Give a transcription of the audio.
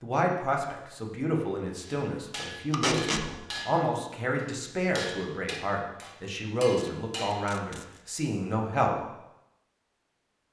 The wide prospect, so beautiful in its stillness but a few minutes ago, almost carried despair to her brave heart as she rose and looked all round her, seeing no help.